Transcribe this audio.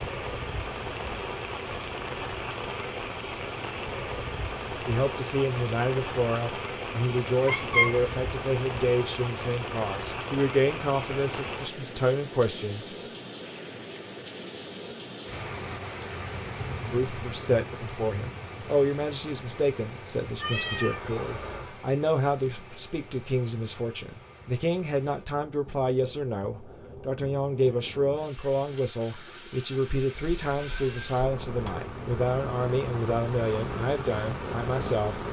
He hoped to see a united Flora, and he rejoiced that they were effectively engaged in the same cause. He regained confidence at the tone and questions. Briefs were set before him. "Oh, your Majesty is mistaken," said the musketeer coolly. "I know how to speak to kings in misfortune." The king had not time to reply yes or no. D'Artagnan gave a shrill and prolonged whistle, which he repeated 3 times through the silence of the night. "Without an army and without a million, I have done, I myself,